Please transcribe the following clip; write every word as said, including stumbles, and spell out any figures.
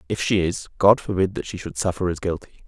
If she is, God forbid that she should suffer as guilty.